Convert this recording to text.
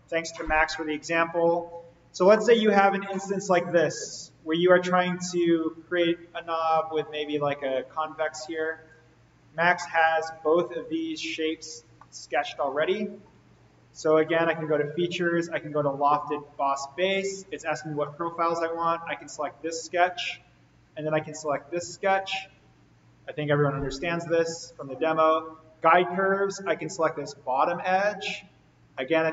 Thanks to Max for the example. So let's say you have an instance like this, where you are trying to create a knob with maybe like a convex here. Max has both of these shapes sketched already. So again, I can go to Features, I can go to Lofted Boss Base. It's asking me what profiles I want. I can select this sketch, and then I can select this sketch. I think everyone understands this from the demo. Guide curves, I can select this bottom edge. Again,